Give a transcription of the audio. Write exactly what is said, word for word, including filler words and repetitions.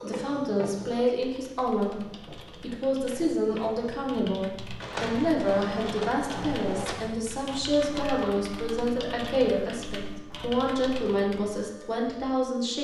The fountains played in his honor. It was the season of the carnival, and never had the vast palace and the sumptuous gardens presented a gayer aspect. One gentleman possessed twenty thousand sheep.